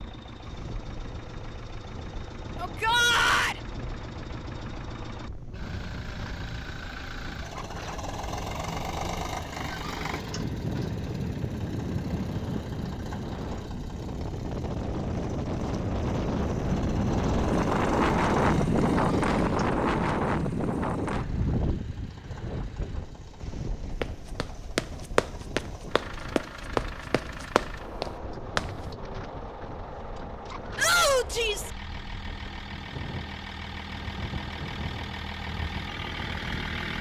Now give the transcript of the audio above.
Oh God! Jeez!